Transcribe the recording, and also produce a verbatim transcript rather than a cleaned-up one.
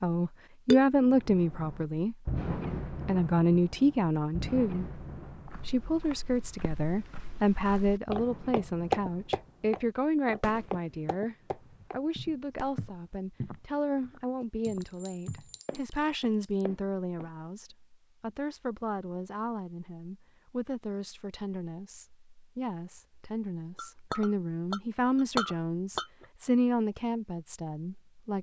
Oh, you haven't looked at me properly. And I've got a new tea gown on, too." She pulled her skirts together and patted a little place on the couch. "If you're going right back, my dear, I wish you'd look Elsa up and tell her I won't be in till late." His passions being thoroughly aroused, a thirst for blood was allied in him with a thirst for tenderness. Yes, tenderness. Entering the room, he found Mister Jones sitting on the camp bedstead, like